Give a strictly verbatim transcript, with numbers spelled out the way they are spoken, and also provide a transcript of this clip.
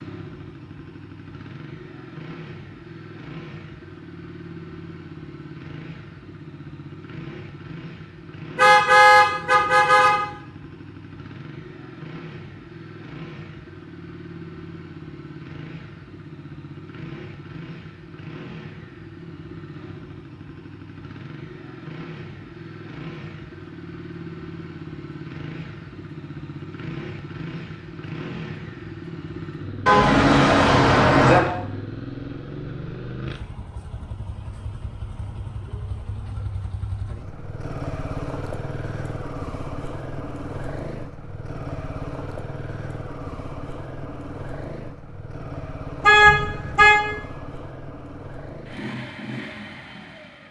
(no speech)